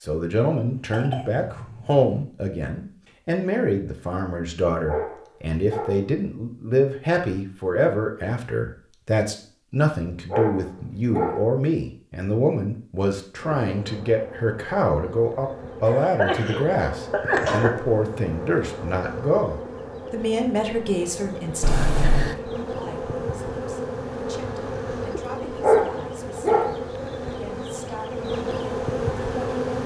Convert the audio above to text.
So the gentleman turned back home again and married the farmer's daughter. And if they didn't live happy forever after, that's nothing to do with you or me. And the woman was trying to get her cow to go up a ladder to the grass, and the poor thing durst not go. The man met her gaze for an instant.